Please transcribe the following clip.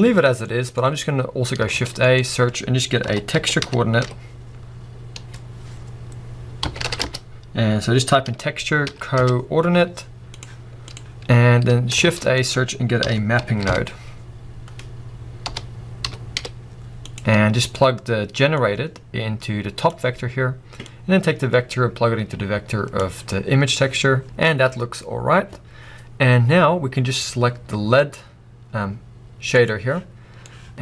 Leave it as it is, but I'm just going to also go Shift A, search, and just get a texture coordinate. And so just type in texture coordinate, and then Shift A, search, and get a mapping node. And just plug the generated into the top vector here, and then take the vector and plug it into the vector of the image texture, and that looks all right. And now we can just select the lead shader here,